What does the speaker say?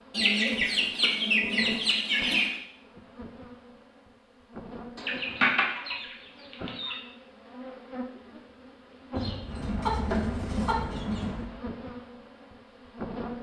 (no speech)